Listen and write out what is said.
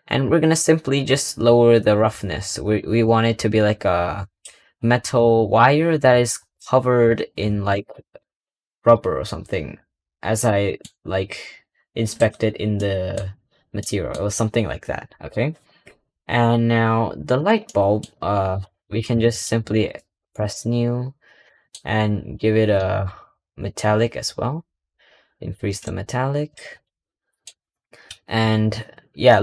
And we're gonna simply just lower the roughness. We want it to be like a metal wire that is covered in like rubber or something, as I like inspected in the material. It was something like that. Okay, and now the light bulb, we can just simply press new and give it a metallic as well. Increase the metallic, and yeah,